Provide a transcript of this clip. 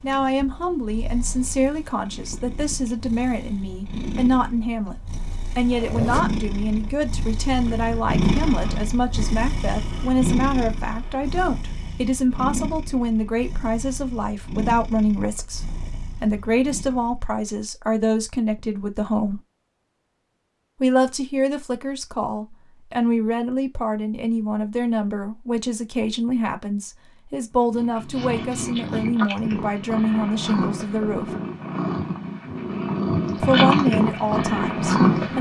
Now I am humbly and sincerely conscious that this is a demerit in me, and not in Hamlet, and yet it would not do me any good to pretend that I like Hamlet as much as Macbeth, when as a matter of fact I don't. It is impossible to win the great prizes of life without running risks, and the greatest of all prizes are those connected with the home. We love to hear the flickers call, and we readily pardon any one of their number, which, as occasionally happens, is bold enough to wake us in the early morning by drumming on the shingles of the roof. For one man at all times,